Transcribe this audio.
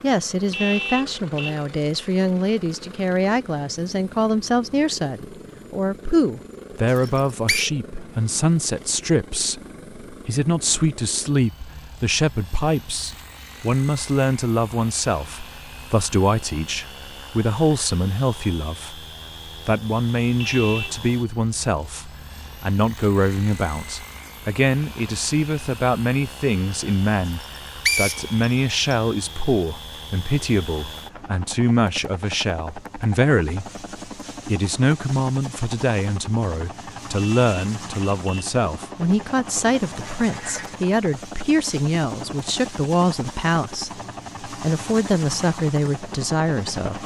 Yes, it is very fashionable nowadays for young ladies to carry eyeglasses and call themselves nearsighted, or poo. There above are sheep and sunset strips. Is it not sweet to sleep? The shepherd pipes. One must learn to love oneself. Thus do I teach, with a wholesome and healthy love, that one may endure to be with oneself, and not go roving about. Again, it deceiveth about many things in men, that many a shell is poor and pitiable, and too much of a shell. And verily, it is no commandment for today and tomorrow to learn to love oneself. When he caught sight of the prince, he uttered piercing yells which shook the walls of the palace, and afforded them the succor they were desirous of.